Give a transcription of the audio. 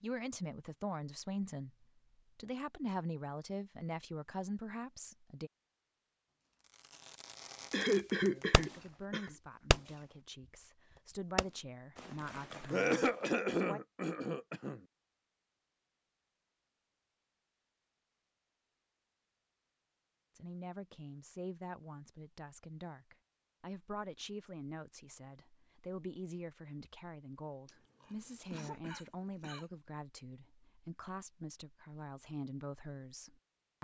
You were intimate with the Thorns of Swainson. Do they happen to have any relative, a nephew or cousin, perhaps? With a burning spot on her delicate cheeks, stood by the chair, not occupied. And he never came, save that once, but at dusk and dark. I have brought it chiefly in notes, he said. They will be easier for him to carry than gold. Mrs. Hare answered only by a look of gratitude, and clasped Mr. Carlyle's hand in both hers.